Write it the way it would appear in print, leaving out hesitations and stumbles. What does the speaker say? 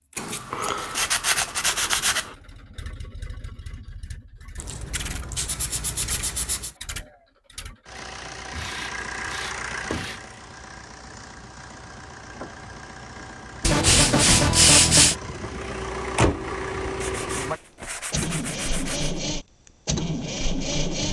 (no speech)